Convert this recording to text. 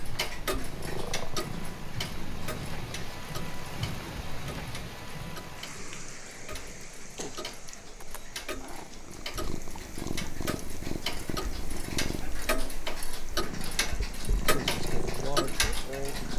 This is getting large.